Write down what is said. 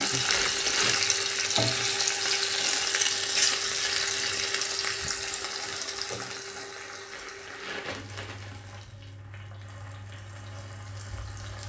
(no speech)